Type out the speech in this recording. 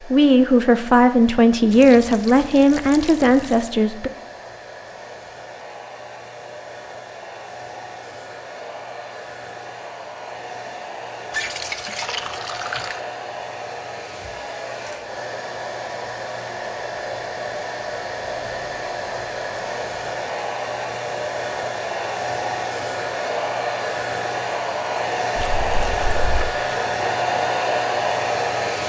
We who for 25 years have let him and his ancestors